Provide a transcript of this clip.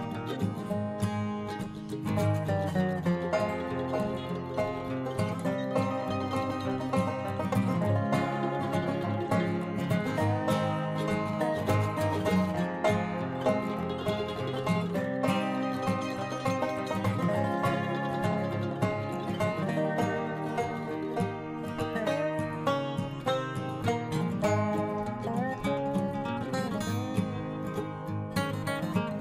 (no speech)